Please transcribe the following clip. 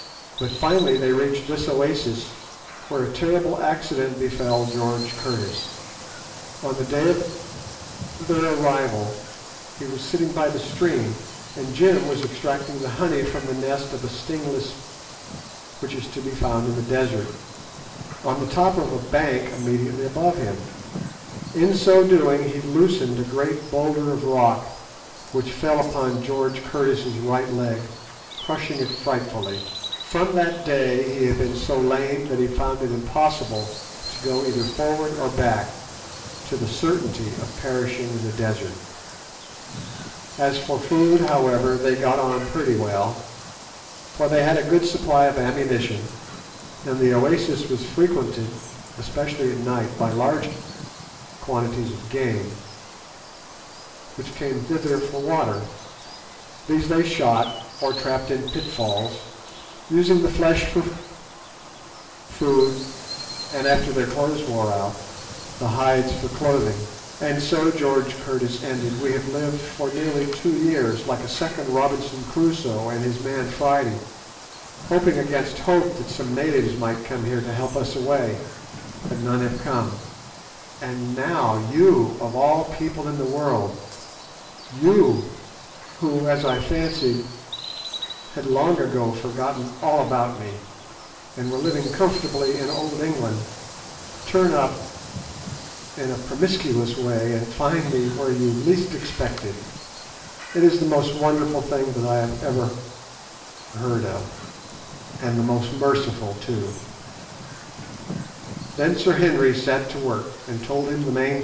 But finally they reached this oasis where a terrible accident befell George Curtis. On the day of their arrival, he was sitting by the stream, and Jim was extracting the honey from the nest of a stingless, which is to be found in the desert, on the top of a bank immediately above him. In so doing, he loosened a great boulder of rock, which fell upon George Curtis's right leg, crushing it frightfully. From that day, he had been so lame that he found it impossible to go either forward or back, to the certainty of perishing in the desert. As for food, however, they got on pretty well, for they had a good supply of ammunition, and the oasis was frequented, especially at night, by large quantities of game, which came thither for water. These they shot or trapped in pitfalls, using the flesh for food, and after their clothes wore out, the hides for clothing. And so George Curtis ended. We have lived for nearly 2 years like a second Robinson Crusoe and his man Friday, hoping against hope that some natives might come here to help us away, but none have come. And now you, of all people in the world, you who, as I fancied, had long ago forgotten all about me and were living comfortably in old England, turn up in a promiscuous way and find me where you least expected. It is the most wonderful thing that I have ever heard of, and the most merciful too. Then Sir Henry set to work and told him the main